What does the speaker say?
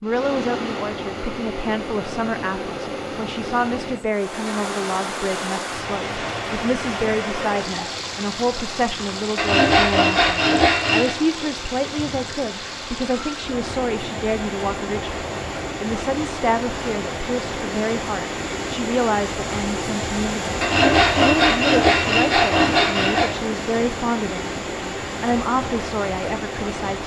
Marilla was out in the orchard picking a panful of summer apples when she saw Mr. Barry coming over the log bridge next slope, with Mrs. Barry beside him, and a whole procession of little girls following after him. I received her as politely as I could, because I think she was sorry she dared me to walk a ridge with her. In the sudden stab of fear that pierced her very heart, she realized that Anne had some community. She really admitted that she liked her, but she was very fond of it. And I'm awfully sorry I ever criticized